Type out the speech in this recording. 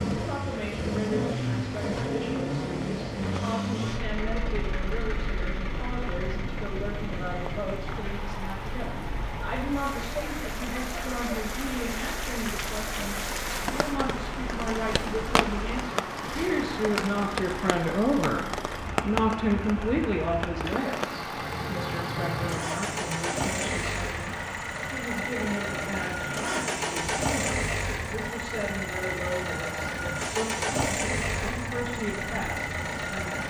Knocked him completely off his legs, Mr. Inspector remarked. He was giving it a bad shot. This was said in very low voice. First he attacked, and